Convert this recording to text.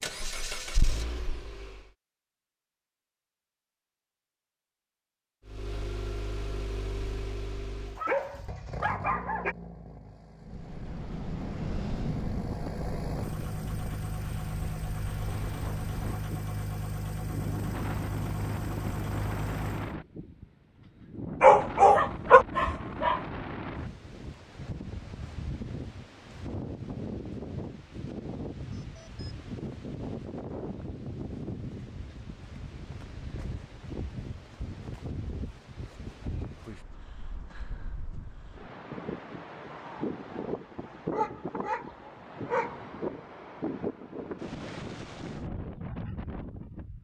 (no speech)